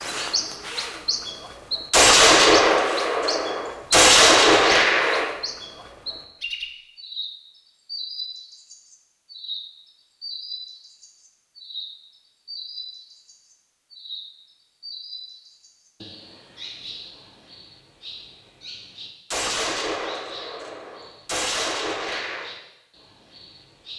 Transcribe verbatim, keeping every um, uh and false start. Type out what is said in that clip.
(no speech)